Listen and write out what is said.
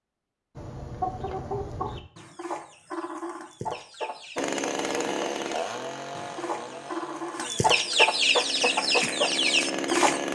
(no speech)